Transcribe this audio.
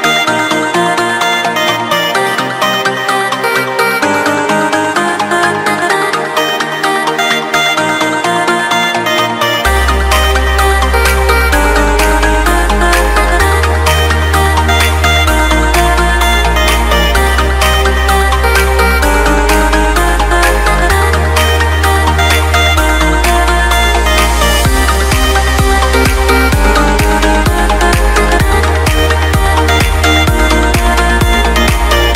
(no speech)